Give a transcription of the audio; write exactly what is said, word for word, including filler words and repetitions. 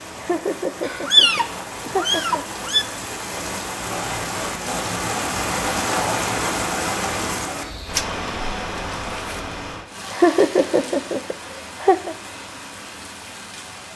(no speech)